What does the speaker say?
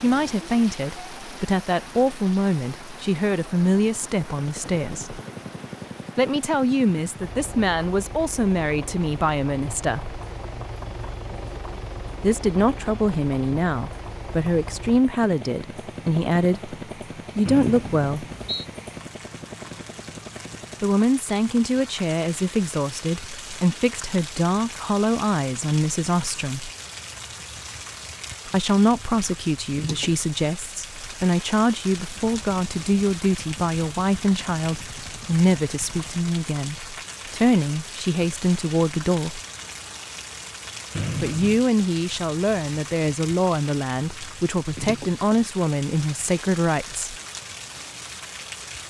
He might have fainted, but at that awful moment she heard a familiar step on the stairs. "Let me tell you, miss, that this man was also married to me by a minister." This did not trouble him any now, but her extreme pallor did, and he added, "You don't look well." The woman sank into a chair as if exhausted, and fixed her dark, hollow eyes on Mrs. Ostrom. "I shall not prosecute you, as she suggests, and I charge you before God to do your duty by your wife and child, and never to speak to me again." Turning, she hastened toward the door. "But you and he shall learn that there is a law in the land which will protect an honest woman in her sacred rights."